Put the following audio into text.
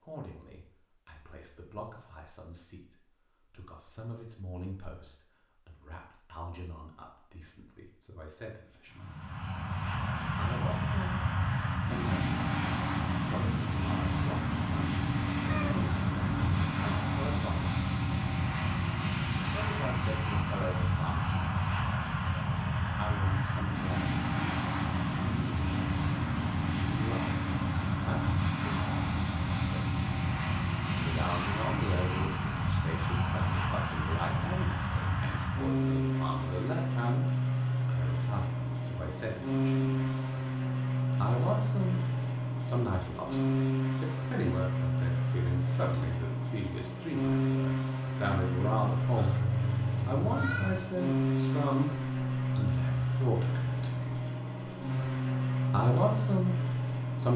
Accordingly, I placed the block of ice on the seat, took off some of its mooring post, and wrapped Algernon up decently. So I said to the fisherman, "Now what, sir?" "Some ice casters, one of those large block in front of you, and a small one behind it for a ballast to pieces. Suppose I said to a fellow who fastened to Society, 'I want some of that green stuff from the window.' Would you like it? Good heart," said he. "And with Algernon, the overwhisker crustacean, firmly clutched in the right hand and Stonehenge supported with the palm of the left hand, I looked up. So I said to the fisherman, 'I want some nice lobsters.' '6d. I said, feeling suddenly that the fee was 3 worth. It sounded rather paltry. 'I want,' I said, 'some—' and then a thought occurred to me. 'I want some